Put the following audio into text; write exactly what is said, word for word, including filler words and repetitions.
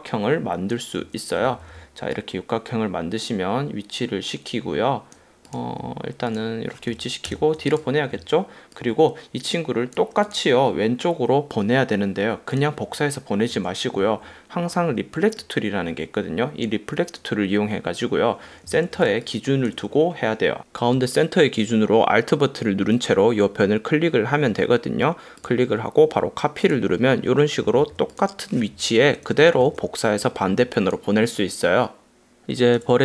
형을 만들 수 있어요. 자, 이렇게 육각형을 만드시면 위치를 시키고요. 어, 일단은 이렇게 위치시키고 뒤로 보내야겠죠. 그리고 이 친구를 똑같이요 왼쪽으로 보내야 되는데요, 그냥 복사해서 보내지 마시고요, 항상 리플렉트 툴이라는 게 있거든요. 이 리플렉트 툴을 이용해 가지고요 센터에 기준을 두고 해야 돼요. 가운데 센터의 기준으로 알트 버튼을 누른 채로 이 변을 클릭을 하면 되거든요. 클릭을 하고 바로 카피를 누르면 이런 식으로 똑같은 위치에 그대로 복사해서 반대편으로 보낼 수 있어요. 이제 벌의